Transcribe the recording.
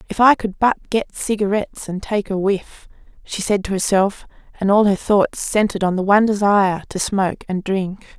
"If I could but get cigarettes and take a whiff," she said to herself, and all her thoughts centred on the one desire to smoke and drink.